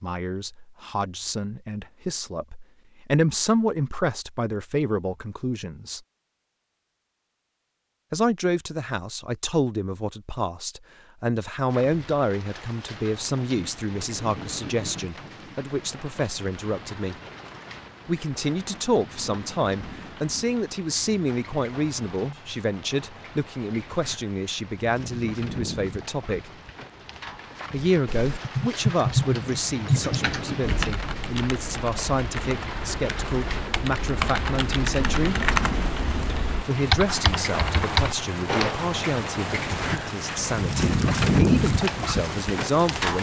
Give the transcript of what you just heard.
Myers, Hodgson, and Hislop, and am somewhat impressed by their favourable conclusions. As I drove to the house, I told him of what had passed, and of how my own diary had come to be of some use through Mrs. Harker's suggestion, at which the Professor interrupted me. We continued to talk for some time, and seeing that he was seemingly quite reasonable, she ventured, looking at me questioningly as she began to lead into his favourite topic. A year ago, which of us would have received such a possibility in the midst of our scientific, sceptical, matter-of-fact 19th century? For he addressed himself to the question with the impartiality of the completest sanity. He even took himself as an example when